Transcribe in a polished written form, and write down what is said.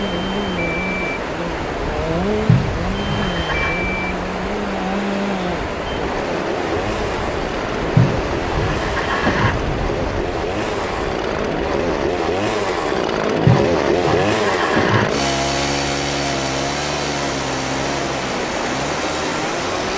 (no speech)